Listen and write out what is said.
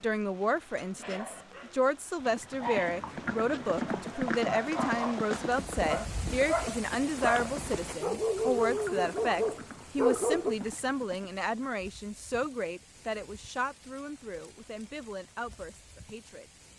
During the war, for instance, George Sylvester Viereck wrote a book to prove that every time Roosevelt said, "Viereck is an undesirable citizen," or words to that effect, he was simply dissembling an admiration so great that it was shot through and through with ambivalent outbursts of hatred.